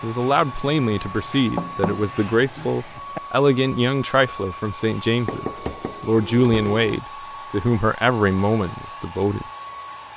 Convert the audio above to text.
It was allowed plainly to perceive that it was the graceful, elegant young trifler from St. James's, Lord Julian Wade, to whom her every moment was devoted.